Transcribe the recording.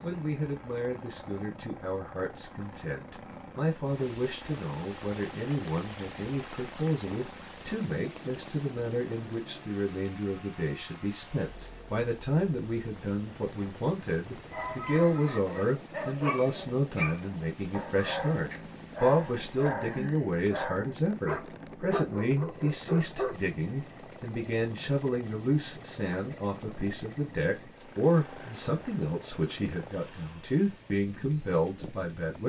When we had admired the schooner to our heart's content, my father wished to know whether any one had any proposal to make as to the manner in which the remainder of the day should be spent. By the time that we had done what we wanted, the gale was over, and we lost no time in making a fresh start. Bob was still digging away as hard as ever. Presently he ceased digging, and began shovelling the loose sand off a piece of the deck, or something else which he had got down to, being compelled by bad weather